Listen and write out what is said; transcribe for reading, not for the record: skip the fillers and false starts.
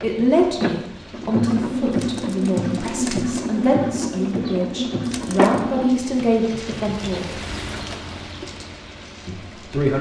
It led me onto the foot of the northern precipice, and thence over the bridge, round by the eastern gable to the front door.